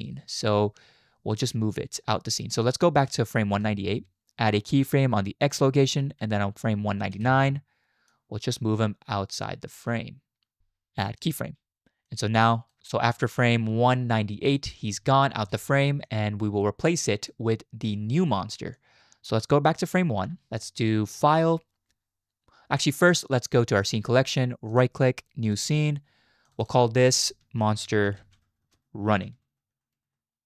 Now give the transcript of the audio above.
So we'll just move it out the scene. So let's go back to frame 198, add a keyframe on the X location, and then on frame 199, we'll just move him outside the frame. Add keyframe. And so now, after frame 198, he's gone out the frame, and we will replace it with the new monster. So let's go back to frame 1. Let's do File. Actually, first, let's go to our scene collection, right-click, New Scene. We'll call this Monster Running.